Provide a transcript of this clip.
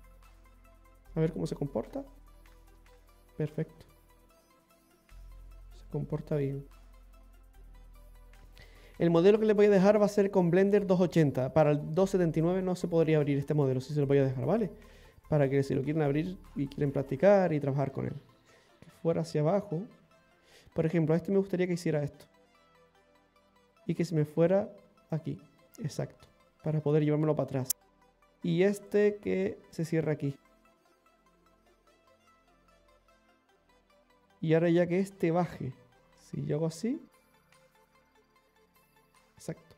A ver cómo se comporta. Perfecto. Se comporta bien. El modelo que les voy a dejar va a ser con Blender 280. Para el 279 no se podría abrir este modelo, si se lo voy a dejar, ¿vale? Para que si lo quieren abrir y quieren practicar y trabajar con él. Que fuera hacia abajo. Por ejemplo, a este me gustaría que hiciera esto. Y que se me fuera aquí. Exacto. Para poder llevármelo para atrás. Y este que se cierra aquí. Y ahora ya que este baje. Si yo hago así. Exacto.